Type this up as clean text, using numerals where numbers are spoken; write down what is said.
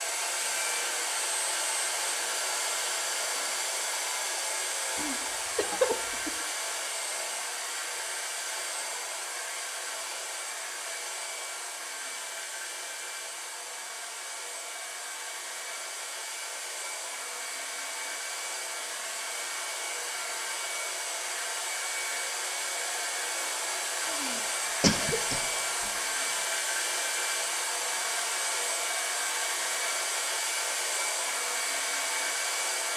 (no speech)